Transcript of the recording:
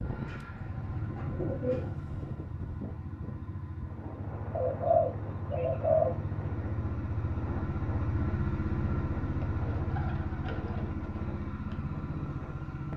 (no speech)